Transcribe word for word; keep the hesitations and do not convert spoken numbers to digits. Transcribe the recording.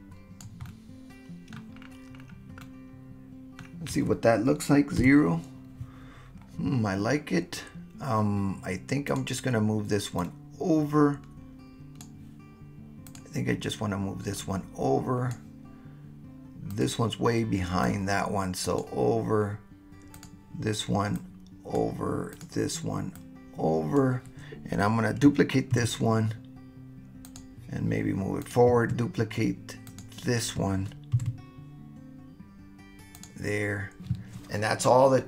Let's see what that looks like. Zero. Hmm, I like it. Um, I think I'm just gonna move this one over. I think I just want to move this one over. This one's way behind that one, so over. This one over. This one over. And I'm gonna duplicate this one and maybe move it forward. Duplicate this one. There. And that's all the